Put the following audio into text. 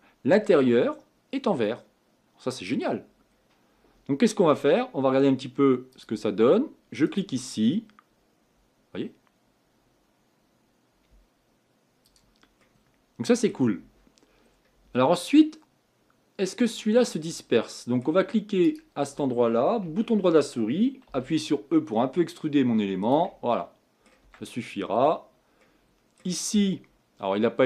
l'intérieur est en vert. Ça, c'est génial. Donc, qu'est-ce qu'on va faire? On va regarder un petit peu ce que ça donne. Je clique ici. Vous voyez? Donc ça, c'est cool. Alors ensuite, est-ce que celui-là se disperse? Donc on va cliquer à cet endroit-là, bouton droit de la souris, appuyer sur E pour un peu extruder mon élément. Voilà, ça suffira. Ici, alors il n'a pas